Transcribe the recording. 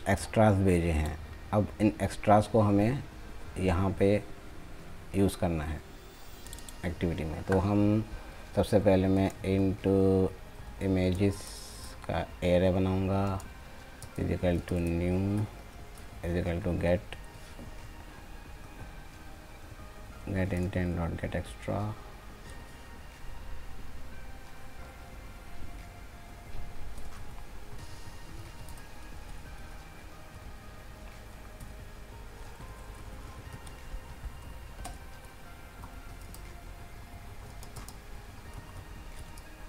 Extras भेजे हैं। अब इन एक्स्ट्रास को हमें यहाँ पे यूज़ करना है एक्टिविटी में। तो हम सबसे पहले मैं इंट इमेजेस का एरे बनाऊँगा is equal to new is equal to get intent dot get extra.